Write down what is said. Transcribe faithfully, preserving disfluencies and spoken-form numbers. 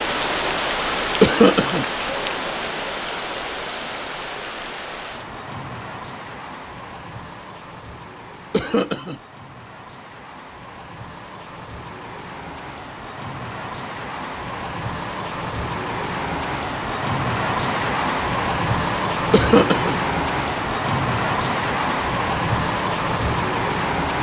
(no speech)